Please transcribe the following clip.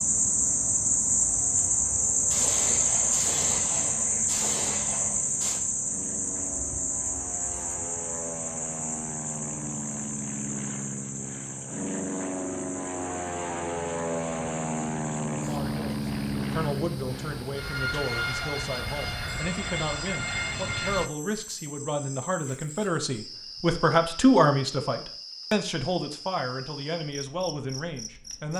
Colonel Woodville turned away from the door of his hillside home. And if he could not win, what terrible risks he would run in the heart of the Confederacy, with perhaps 2 armies to fight. Defense should hold its fire until the enemy is well within range, and that